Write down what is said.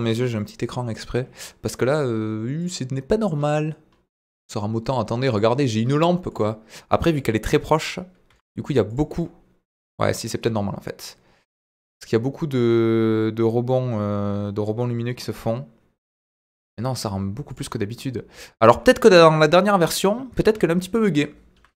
Mes yeux, j'ai un petit écran exprès. Parce que là, ce n'est pas normal. Sur un motant, attendez, regardez, j'ai une lampe, quoi. Après, vu qu'elle est très proche, du coup, il y a beaucoup... Ouais, si, c'est peut-être normal, en fait. Parce qu'il y a beaucoup de rebonds lumineux qui se font. Mais non, ça rend beaucoup plus que d'habitude. Alors, peut-être que dans la dernière version, peut-être qu'elle est un petit peu buggée.